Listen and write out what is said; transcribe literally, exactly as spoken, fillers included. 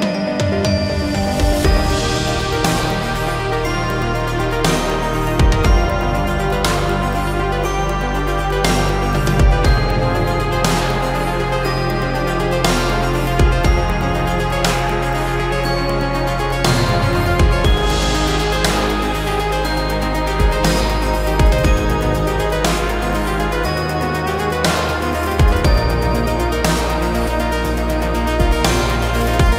(no speech)